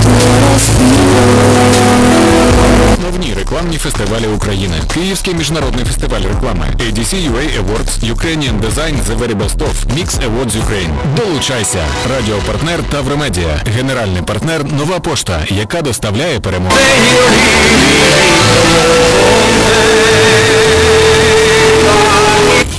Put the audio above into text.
Основні рекламні фестивалі України. Київський міжнародний фестиваль реклами. ADC UA Awards, Ukrainian Design The Very Best Of, Mix Awards Ukraine. Долучайся! Радіопартнер Тавромедіа. Генеральний партнер Нова Пошта, яка доставляє перемогу.